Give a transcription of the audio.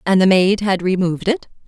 And the maid had removed it?